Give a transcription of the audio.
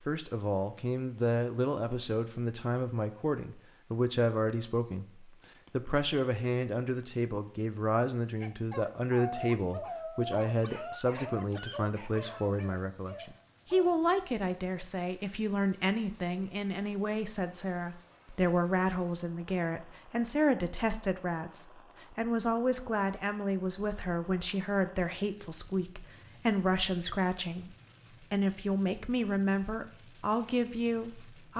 First of all came the little episode from the time of my courting, of which I have already spoken. The pressure of a hand under the table gave rise in the dream to the under the table, which I had subsequently to find a place for in my recollection. "He will like it, I dare say, if you learn anything in any way," said Sarah. There were rat holes in the garret, and Sarah detested rats, and was always glad Emily was with her when she heard their hateful squeak and Russian scratching. "And if you'll make me remember, I'll give you